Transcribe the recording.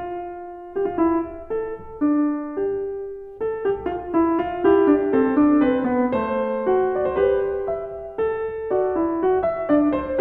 (no speech)